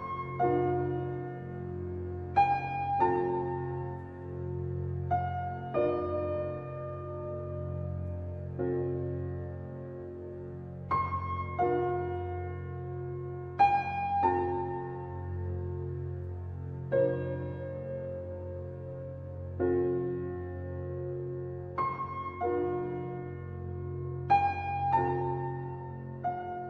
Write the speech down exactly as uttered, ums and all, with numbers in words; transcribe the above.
(no speech)